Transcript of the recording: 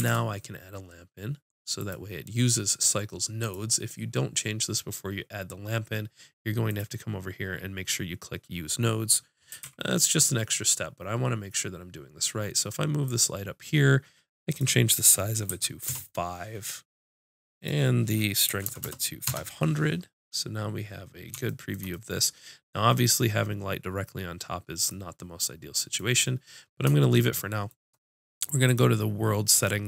Now I can add a lamp in, so that way it uses cycles nodes. If you don't change this before you add the lamp in, you're going to have to come over here and make sure you click use nodes. That's just an extra step, but I want to make sure that I'm doing this right. So if I move this light up here, I can change the size of it to 5 and the strength of it to 500. So now we have a good preview of this. Now, obviously having light directly on top is not the most ideal situation, but I'm going to leave it for now. We're going to go to the world settings.